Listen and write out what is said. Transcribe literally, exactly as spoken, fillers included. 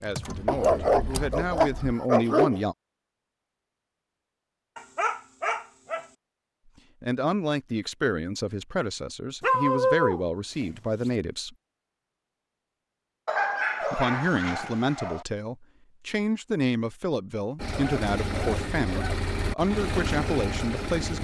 As for Denord, who had now with him only one young, and unlike the experience of his predecessors, he was very well received by the natives. Upon hearing this lamentable tale, changed the name of Philippeville into that of Port Famine, under which appellation the place is